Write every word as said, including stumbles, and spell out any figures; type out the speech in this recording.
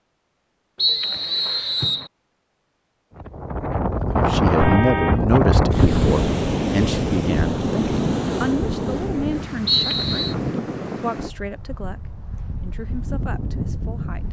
She had never noticed it before, and she began thinking. On which the little man turned sharp round, walked straight up to Gluck, and drew himself up to his full height.